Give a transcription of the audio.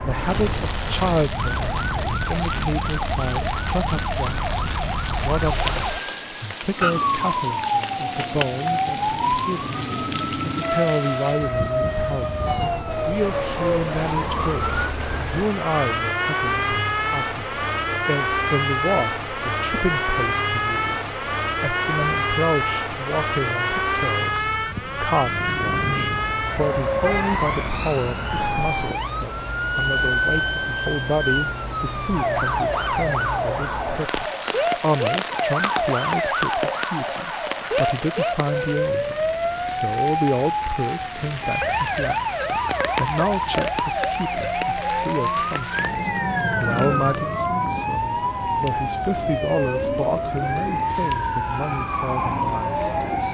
The habit of childbirth is indicated by photographs, figured cartilages of the bones and computers, necessarily widening pelvis. Reoccur many growth, human eye secondary after. When you walk, the tripping pace you use. As in an approach to walking on tiptoes, calf approach, for it is only by the power of its muscles that, under the weight of the whole body, the food can be extended for this purpose. Almost John Fly quit his duty, but he didn't find the end. So the old purse came back with life. And now Jack could keep it with 3 of transfers. Well might it seem so, for his $50 bought him many things that money seldom buys.